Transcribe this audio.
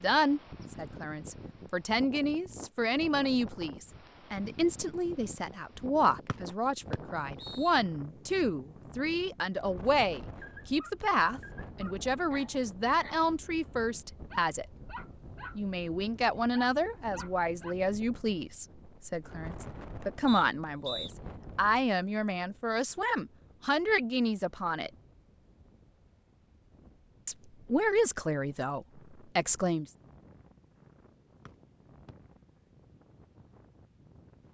"Done," said Clarence. "For 10 guineas, for any money you please." And instantly they set out to walk, as Rochfort cried, "1, 2, 3, and away! Keep the path, and whichever reaches that elm tree first has it." "You may wink at one another as wisely as you please," said Clarence. "But come on, my boys, I am your man for a swim. 100 guineas upon it." "Where is Clary, though?" exclaimed